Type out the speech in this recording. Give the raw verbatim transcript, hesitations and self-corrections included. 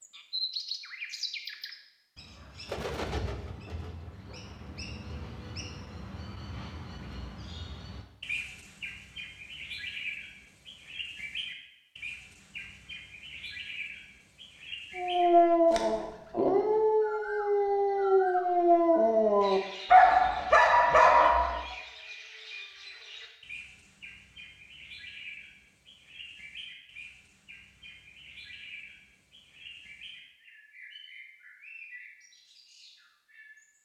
(no speech)